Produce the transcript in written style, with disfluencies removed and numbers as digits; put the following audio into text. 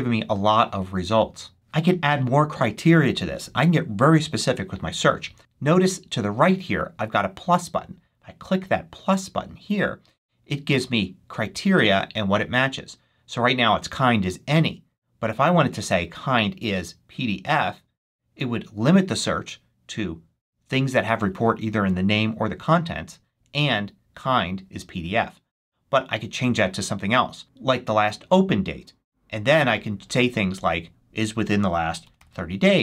giving me a lot of results. I can add more criteria to this. I can get very specific with my search. Notice to the right here I've got a plus button. If I click that plus button here it gives me criteria and what it matches. So right now it's kind is any. But if I wanted to say kind is PDF it would limit the search to things that have report either in the name or the contents and kind is PDF. But I could change that to something else like the last open date. And then I can say things like is within the last 30 days.